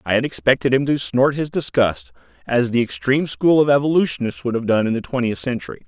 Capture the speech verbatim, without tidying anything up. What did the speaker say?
I had expected him to snort his disgust, as the extreme school of evolutionists would have done in the twentieth century.